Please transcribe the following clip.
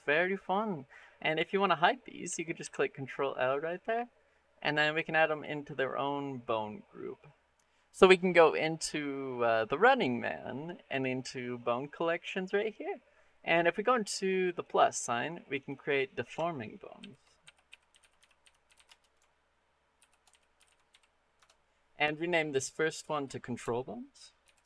very fun. And if you want to hide these, you could just click Control L right there, and then we can add them into their own bone group. So we can go into the Running Man and into Bone Collections right here. And if we go into the plus sign, we can create Deforming Bones. And rename this first one to Control Bones.